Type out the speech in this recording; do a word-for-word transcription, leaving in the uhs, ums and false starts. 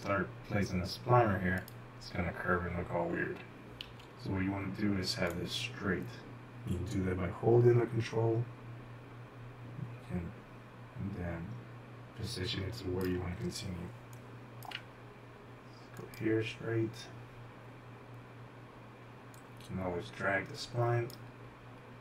start placing the splimer here, it's going to curve and look all weird. So what you want to do is have this straight. You can do that by holding the control. You can and then position it to where you want to continue. Let's go here straight. You can always drag the spline